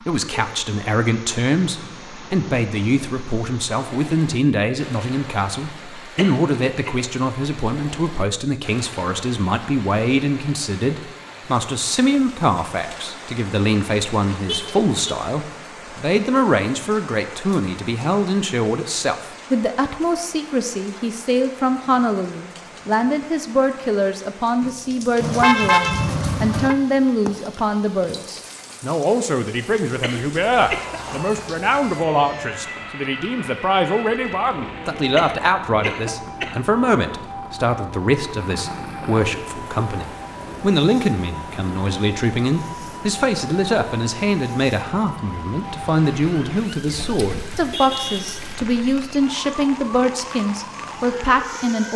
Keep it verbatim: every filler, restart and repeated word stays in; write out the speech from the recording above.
It was couched in arrogant terms, and bade the youth report himself within ten days at Nottingham Castle, in order that the question of his appointment to a post in the King's Foresters might be weighed and considered. Master Simeon Carfax, to give the lean-faced one his full style, bade them arrange for a great tourney to be held in Sherwood itself. With the utmost secrecy he sailed from Honolulu, landed his bird killers upon the seabird wonderland, and turned them loose upon the birds. Know also that he brings with him Hubert, the most renowned of all archers, so that he deems the prize already won. Dudley laughed outright at this, and for a moment startled the rest of this worshipful company. When the Lincoln men come noisily trooping in, his face had lit up and his hand had made a half movement to find the jewelled hilt of his sword. The boxes to be used in shipping the bird skins were packed in an